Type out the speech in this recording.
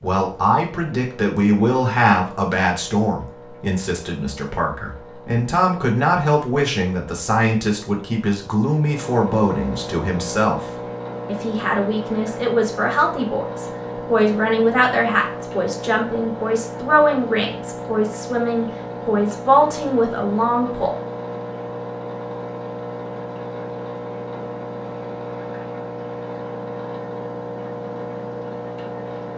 "Well, I predict that we will have a bad storm," insisted Mr. Parker, and Tom could not help wishing that the scientist would keep his gloomy forebodings to himself. If he had a weakness, it was for healthy boys. Boys running without their hats, boys jumping, boys throwing rings, boys swimming, boys vaulting with a long pole.